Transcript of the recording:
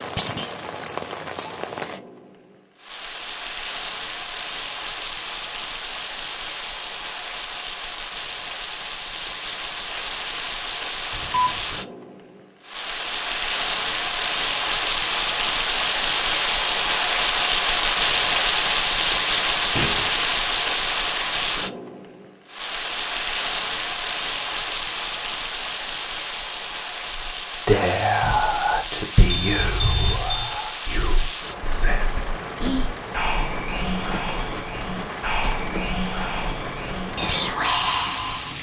Dare to be you, you